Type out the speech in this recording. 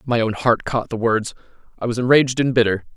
My own heart caught the words. I was enraged and bitter.